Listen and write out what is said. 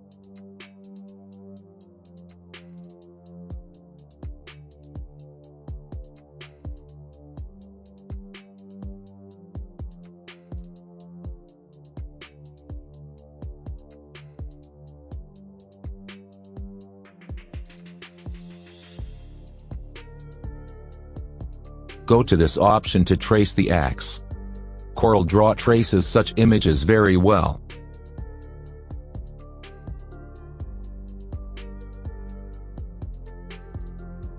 Go to this option to trace the axe. CorelDRAW traces such images very well.